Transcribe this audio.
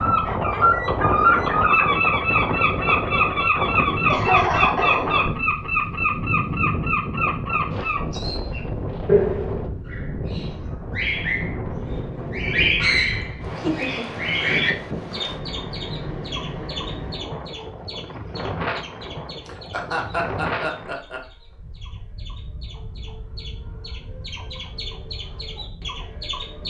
(no speech)